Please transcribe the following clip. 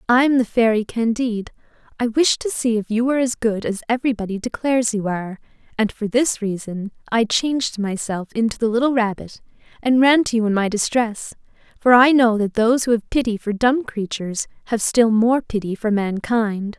I'm the fairy Candide. I wish to see if you were as good as everybody declares you are, and for this reason I changed myself into the little rabbit, and ran to you in my distress, for I know that those who have pity for dumb creatures have still more pity for mankind.